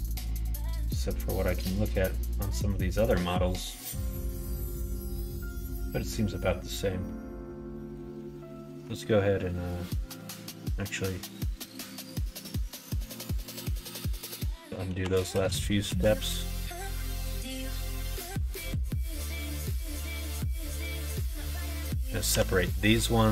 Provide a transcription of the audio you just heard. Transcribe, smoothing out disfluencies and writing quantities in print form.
except for what I can look at on some of these other models. But it seems about the same. Let's go ahead and actually undo those last few steps. I'm going to separate these ones.